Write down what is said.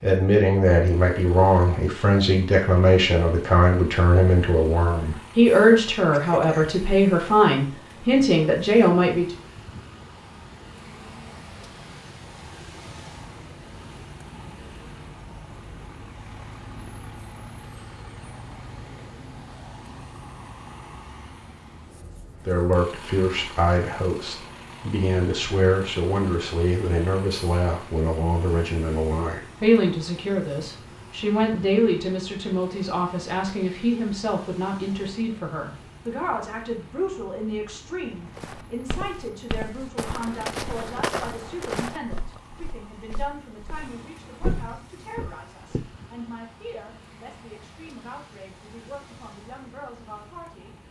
admitting that he might be wrong. A frenzied declamation of the kind would turn him into a worm. He urged her, however, to pay her fine, hinting that jail might be... There lurked fierce-eyed hosts. He began to swear so wondrously that a nervous laugh went along the regimental line. Failing to secure this, she went daily to Mr. Tumulty's office asking if he himself would not intercede for her. The guards acted brutal in the extreme, incited to their brutal conduct towards us by the superintendent. Everything had been done from the time we reached the courthouse to terrorize us, and my fear, lest the extreme of outrage would be worked upon the young girls of our party,